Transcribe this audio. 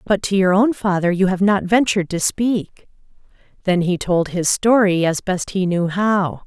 but to your own father you have not ventured to speak." Then he told his story as best he knew how.